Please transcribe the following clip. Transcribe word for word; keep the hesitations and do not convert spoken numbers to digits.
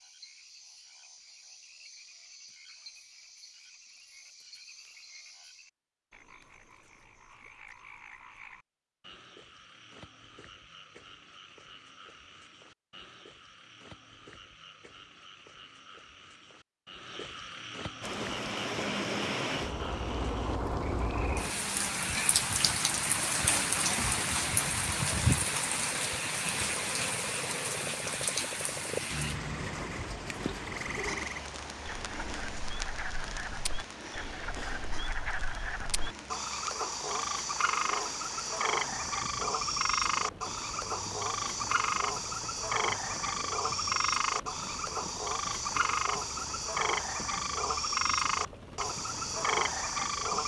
(no speech)